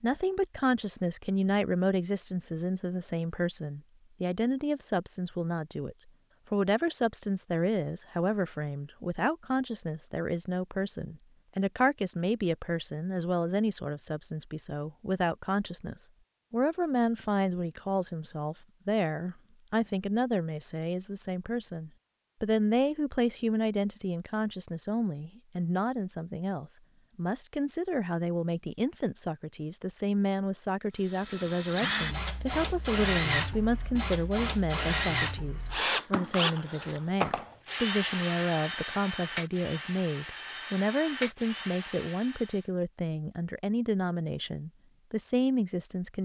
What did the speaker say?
Nothing but consciousness can unite remote existences into the same person. The identity of substance will not do it. For whatever substance there is, however framed, without consciousness there is no person. And a carcass may be a person, as well as any sort of substance be so, without consciousness. Wherever a man finds what he calls himself, there, I think another may say, is the same person. But then they who place human identity in consciousness only, and not in something else, must consider how they will make the infant Socrates the same man with Socrates after the resurrection. To help us a little in this, we must consider what is meant by Socrates, or the same individual man, position whereof the complex idea is made. Whenever existence makes it one particular thing under any denomination, the same existence